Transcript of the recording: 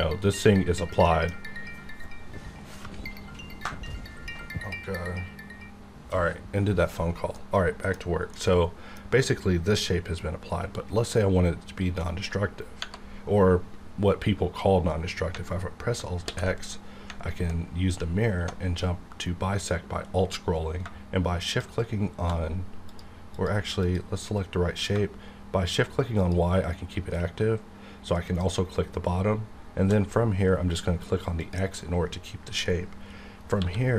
Oh, this thing is applied. Oh god. Alright, ended that phone call. Alright, back to work. So basically this shape has been applied, but let's say I want it to be non-destructive, or what people call non-destructive. If I press Alt-X, I can use the mirror and jump to bisect by Alt-scrolling, and by shift-clicking on, or actually, let's select the right shape. By shift-clicking on Y, I can keep it active, so I can also click the bottom, and then from here, I'm just going to click on the X in order to keep the shape. From here,